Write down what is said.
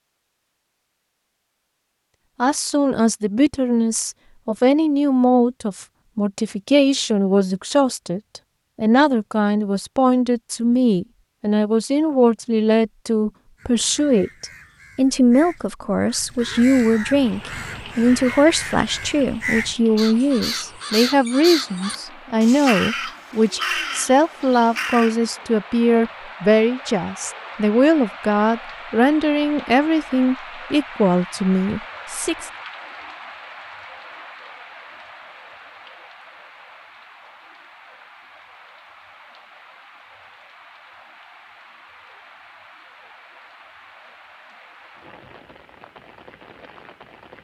As soon as the bitterness of any new mode of mortification was exhausted, another kind was pointed to me, and I was inwardly led to pursue it. Into milk, of course, which you will drink, and into horseflesh too, which you will use. They have reasons, I know, which self-love causes to appear very just. The will of God rendering everything equal to me. 6.